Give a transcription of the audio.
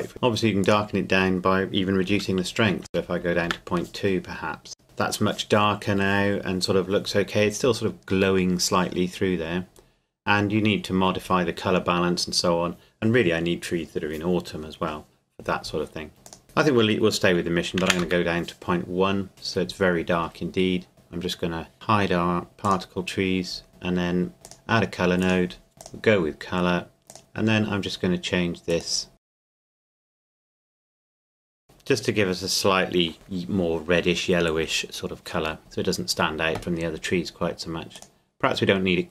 Obviously you can darken it down by even reducing the strength. So if I go down to 0.2 perhaps, that's much darker now and sort of looks okay. It's still sort of glowing slightly through there. And you need to modify the colour balance and so on. And really I need trees that are in autumn as well for that sort of thing. I think we'll stay with emission, but I'm going to go down to 0.1, so it's very dark indeed. I'm just going to hide our particle trees and then add a colour node, go with colour, and then I'm just going to change this just to give us a slightly more reddish, yellowish sort of colour, so it doesn't stand out from the other trees quite so much. Perhaps we don't need it